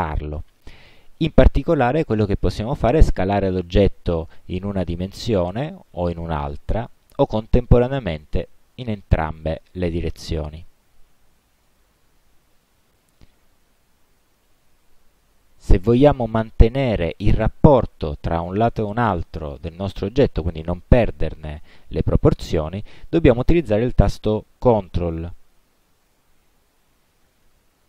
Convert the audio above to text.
scalarlo. In particolare quello che possiamo fare è scalare l'oggetto in una dimensione o in un'altra o contemporaneamente in entrambe le direzioni. Se vogliamo mantenere il rapporto tra un lato e un altro del nostro oggetto, quindi non perderne le proporzioni, dobbiamo utilizzare il tasto CTRL.